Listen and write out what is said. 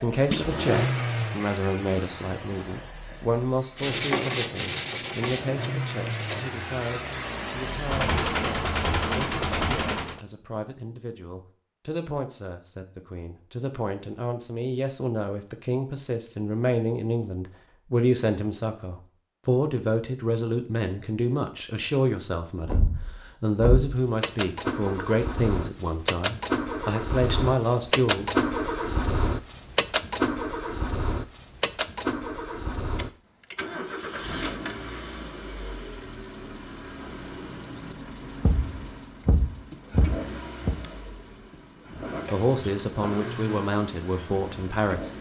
In case of a check, Mazarin made a slight movement. One must fulfill everything. In the case of a check, he decides as a private individual. To the point, sir, said the Queen. To the point, and answer me yes or no. If the King persists in remaining in England, will you send him succour? 4 devoted, resolute men can do much, assure yourself, madam, and those of whom I speak performed great things at one time. I have pledged my last jewel. The horses upon which we were mounted were bought in Paris.